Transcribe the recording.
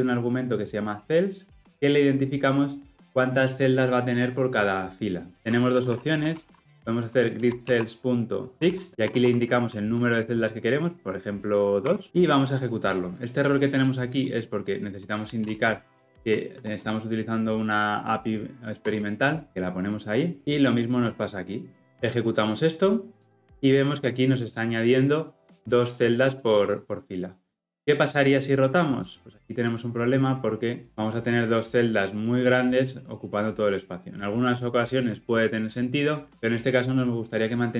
un argumento que se llama cells, que le identificamos cuántas celdas va a tener por cada fila. Tenemos dos opciones. Podemos hacer gridcells.fixed y aquí le indicamos el número de celdas que queremos, por ejemplo 2, y vamos a ejecutarlo. Este error que tenemos aquí es porque necesitamos indicar que estamos utilizando una API experimental, que la ponemos ahí, y lo mismo nos pasa aquí. Ejecutamos esto y vemos que aquí nos está añadiendo 2 celdas por fila. ¿Qué pasaría si rotamos? Pues aquí tenemos un problema porque vamos a tener 2 celdas muy grandes ocupando todo el espacio. En algunas ocasiones puede tener sentido, pero en este caso nos gustaría que